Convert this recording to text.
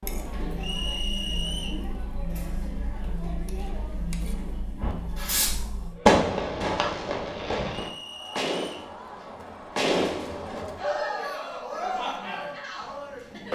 (no speech)